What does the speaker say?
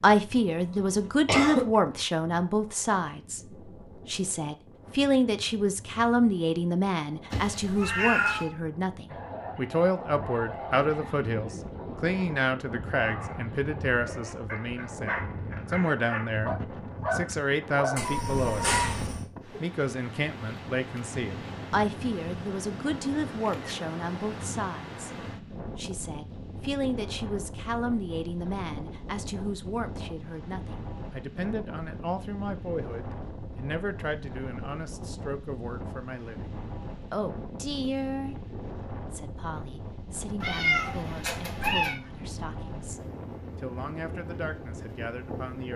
"I fear there was a good deal of warmth shown on both sides," she said, feeling that she was calumniating the man as to whose warmth she had heard nothing. We toiled upward out of the foothills, clinging now to the crags and pitted terraces of the main ascent. Somewhere down there, 6,000 or 8,000 feet below us, Nico's encampment lay concealed. "I feared there was a good deal of warmth shown on both sides," she said, feeling that she was calumniating the man as to whose warmth she had heard nothing. "I depended on it all through my boyhood, and never tried to do an honest stroke of work for my living." "Oh dear," said Polly, sitting down on the floor and pulling on her stockings. "Till long after the darkness had gathered upon the earth,